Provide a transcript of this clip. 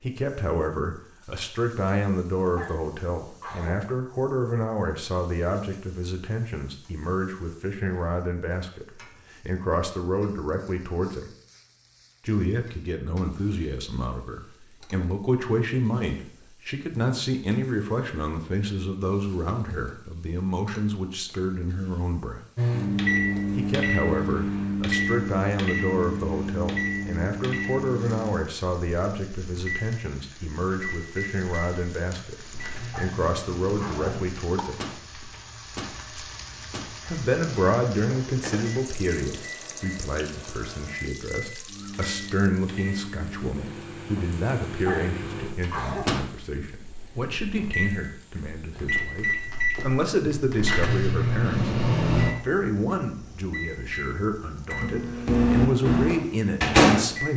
He kept, however, a strict eye on the door of the hotel, and after a quarter of an hour saw the object of his attentions emerge with fishing rod and basket, and cross the road directly towards him. Juliet could get no enthusiasm out of her, and look which way she might, she could not see any reflection on the faces of those around her of the emotions which stirred in her own breast. He kept, however, a strict eye on the door of the hotel, and after a quarter of an hour saw the object of his attentions emerge with fishing rod and basket, and cross the road directly towards him. "Have been abroad during a considerable period," replied the person she addressed, a stern-looking Scotchwoman, who did not appear anxious to enter into conversation. "What should detain her," demanded his wife, "unless it is the discovery of her parents?" "Very one," Juliet assured her, undaunted, and was arrayed in it in spite